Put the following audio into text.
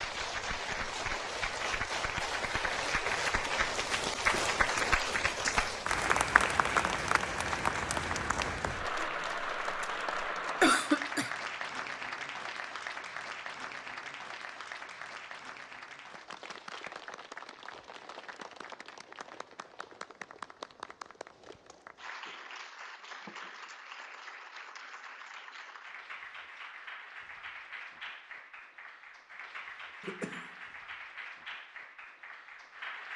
(no speech)